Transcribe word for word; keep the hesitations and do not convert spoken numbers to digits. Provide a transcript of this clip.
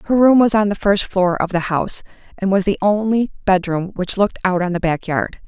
Her room was on the first floor of the house and was the only bedroom which looked out on the backyard.